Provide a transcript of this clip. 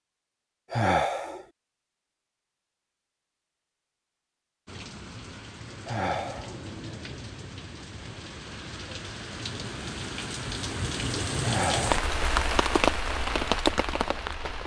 (no speech)